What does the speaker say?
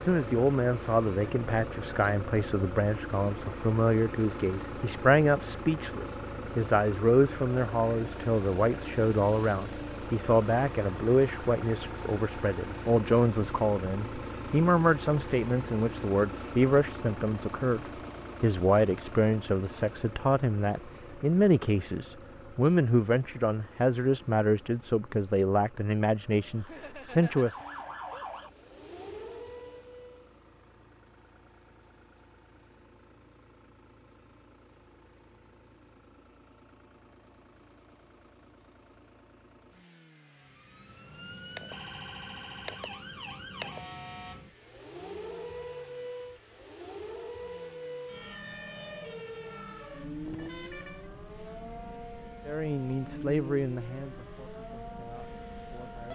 As soon as the old man saw the vacant patch of sky in place of the branched column so familiar to his gaze, he sprang up speechless. His eyes rose from their hollows till the whites showed all around. He fell back, and a bluish whiteness overspread it. Old Jones was called in. He murmured some statements in which the words "feverish symptoms" occurred. His wide experience of the sex had taught him that, in many cases, women who ventured on hazardous matters did so because they lacked an imagination sensuous means slavery in the hands of poor people who cannot afford higher